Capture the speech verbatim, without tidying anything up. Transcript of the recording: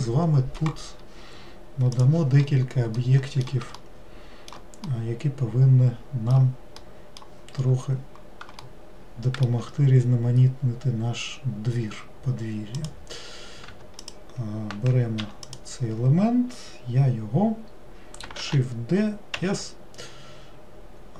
З вами тут надамо декілька об'єктиків, які повинні нам трохи допомогти різноманітнити наш двір, подвір'я. Беремо цей елемент, я його Shift-D, S,